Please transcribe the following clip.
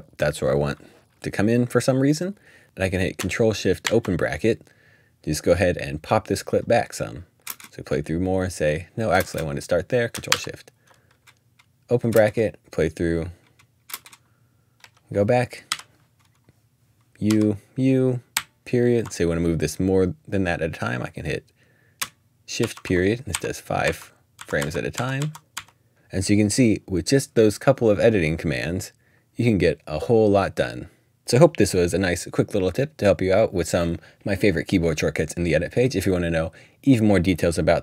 that's where I want to come in for some reason. And I can hit Control-Shift open bracket. Just go ahead and pop this clip back some. So play through more and say, no, actually I want to start there, Control-Shift. Open bracket, play through, go back, U, period. Say I want to move this more than that at a time. I can hit Shift period. This does 5 frames at a time. And so you can see with just those couple of editing commands, you can get a whole lot done. So I hope this was a nice quick little tip to help you out with some of my favorite keyboard shortcuts in the edit page. If you want to know even more details about